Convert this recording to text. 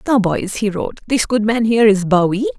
"Now boys," he wrote, "this good man here is Bowie,